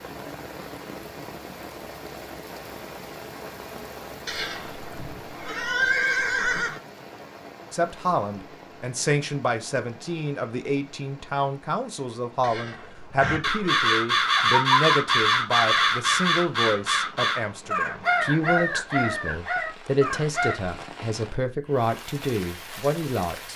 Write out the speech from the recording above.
Except Holland, and sanctioned by 17 of the 18 town councils of Holland, had repeatedly been negatived by the single voice of Amsterdam. You will excuse me, that a testator has a perfect right to do what he likes